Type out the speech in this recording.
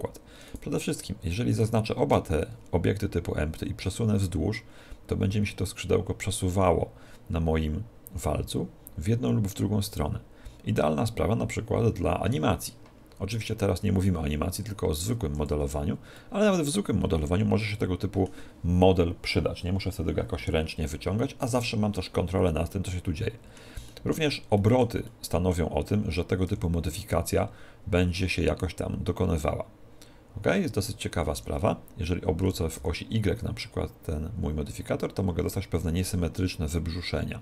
przykład. Przede wszystkim, jeżeli zaznaczę oba te obiekty typu empty i przesunę wzdłuż, to będzie mi się to skrzydełko przesuwało na moim walcu w jedną lub w drugą stronę. Idealna sprawa na przykład dla animacji. Oczywiście teraz nie mówimy o animacji, tylko o zwykłym modelowaniu, ale nawet w zwykłym modelowaniu może się tego typu model przydać. Nie muszę wtedy go jakoś ręcznie wyciągać, a zawsze mam też kontrolę nad tym, co się tu dzieje. Również obroty stanowią o tym, że tego typu modyfikacja będzie się jakoś tam dokonywała. Ok, jest dosyć ciekawa sprawa. Jeżeli obrócę w osi Y na przykład ten mój modyfikator, to mogę dostać pewne niesymetryczne wybrzuszenia.